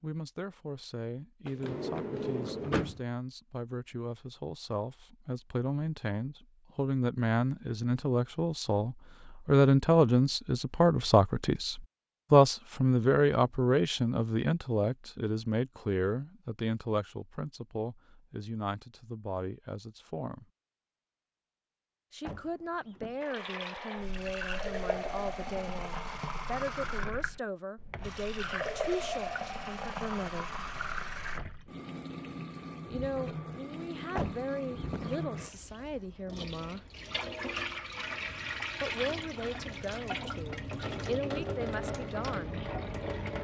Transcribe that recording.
We must therefore say, either that Socrates understands by virtue of his whole self, as Plato maintained, holding that man is an intellectual soul, or that intelligence is a part of Socrates. Thus, from the very operation of the intellect, it is made clear that the intellectual principle is united to the body as its form. She could not bear the impending weight on her mind all the day long. Better get the worst over. The day would be too short to comfort her mother. You know, we have very little society here, Mamma. But where were they to go to? In a week they must be gone.